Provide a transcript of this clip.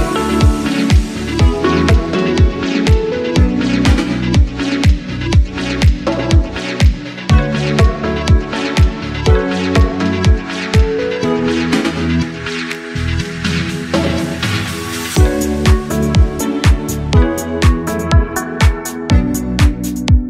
(no speech)